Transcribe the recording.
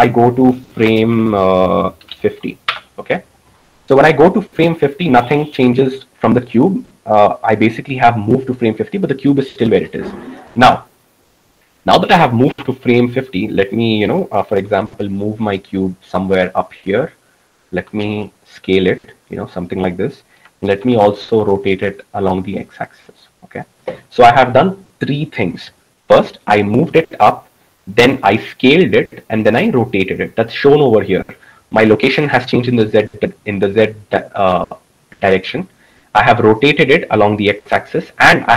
I go to frame 50. Okay. So when I go to frame 50, nothing changes from the cube. I basically have moved to frame 50, but the cube is still where it is. Now that I have moved to frame 50, let me, for example, move my cube somewhere up here. Let me scale it, something like this. Let me also rotate it along the x-axis. Okay. So I have done 3 things. First, I moved it up, then I scaled it, and then I rotated it. That's shown over here. My location has changed in the z direction. I have rotated it along the x-axis, and I